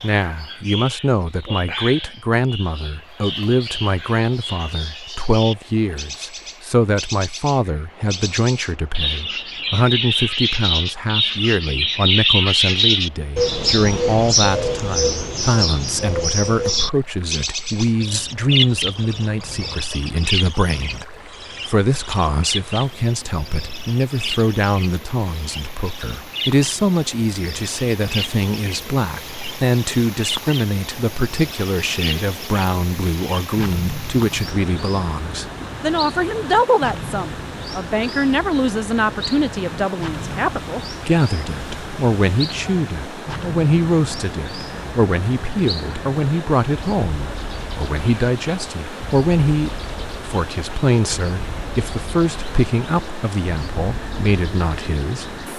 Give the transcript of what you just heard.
Now, you must know that my great-grandmother outlived my grandfather 12 years, so that my father had the jointure to pay, £150 half yearly on Michaelmas and Lady Day. During all that time, silence and whatever approaches it weaves dreams of midnight secrecy into the brain. For this cause, if thou canst help it, never throw down the tongs and poker. It is so much easier to say that a thing is black than to discriminate the particular shade of brown, blue, or green to which it really belongs. Then offer him double that sum. A banker never loses an opportunity of doubling his capital. Gathered it, or when he chewed it, or when he roasted it, or when he peeled, or when he brought it home, or when he digested, or when he... For 'tis plain, sir, if the first picking up of the apple made it not his,